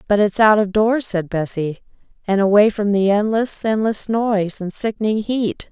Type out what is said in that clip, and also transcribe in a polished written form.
"But it's out of doors," said Bessie, "and away from the endless noise and sickening heat."